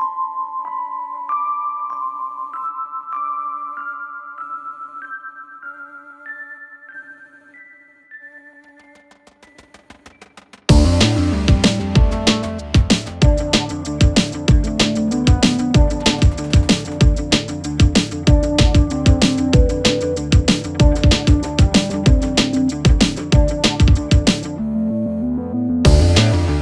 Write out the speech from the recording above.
(no speech)